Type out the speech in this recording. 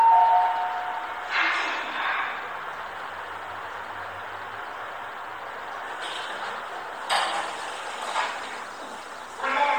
(no speech)